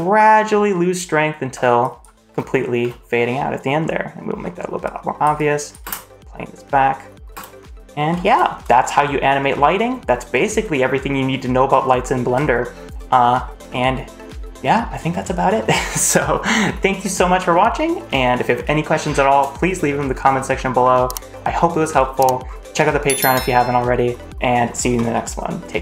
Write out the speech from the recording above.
gradually lose strength until completely fading out at the end there. And we'll make that a little bit more obvious. Playing this back. And yeah, that's how you animate lighting. That's basically everything you need to know about lights in Blender. And yeah, I think that's about it. So thank you so much for watching. And if you have any questions at all, please leave them in the comment section below. I hope it was helpful. Check out the Patreon if you haven't already, and see you in the next one. Take care.